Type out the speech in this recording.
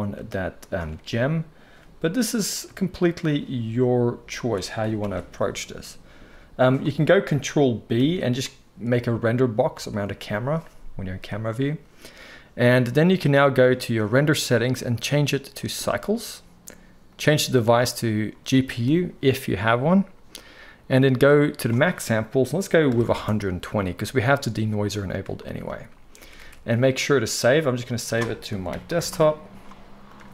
that gem, but this is completely your choice how you want to approach this. You can go Control B and just make a render box around a camera when you're in camera view. And then you can now go to your render settings and change it to cycles. Change the device to GPU if you have one. And then go to the max samples. Let's go with 120 because we have the denoiser enabled anyway. And make sure to save. I'm just going to save it to my desktop.